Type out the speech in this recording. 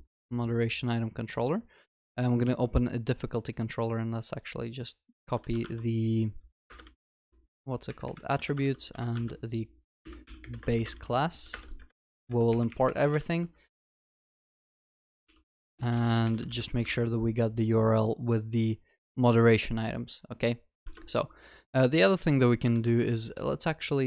moderation item controller. I'm going to open a difficulty controller, and let's actually just copy the, what's it called, attributes and the base class. We'll import everything and just make sure that we got the URL with the moderation items. Okay, so the other thing that we can do is let's actually